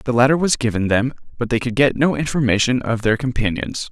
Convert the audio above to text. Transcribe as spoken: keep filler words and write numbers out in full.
The ladder was given them, but they could get no information of their companions.